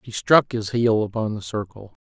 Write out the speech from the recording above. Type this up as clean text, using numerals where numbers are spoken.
He struck his heel upon the circle.